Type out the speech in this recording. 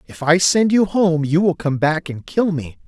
If I send you home, you will come back and kill me.